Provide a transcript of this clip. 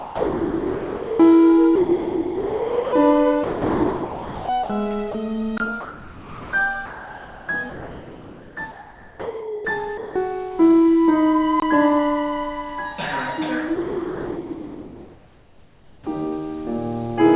(no speech)